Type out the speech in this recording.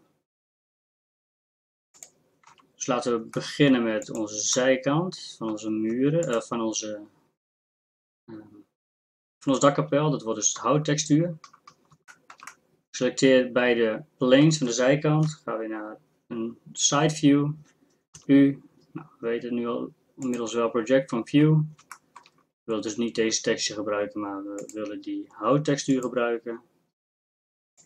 Dus laten we beginnen met onze zijkant van onze muren, van ons dakkapel. Dat wordt dus het houttextuur. Selecteer beide planes van de zijkant. Gaan we naar een side view. Nou, we weten nu al inmiddels wel project from view. We willen dus niet deze tekstje gebruiken, maar we willen die houttextuur gebruiken.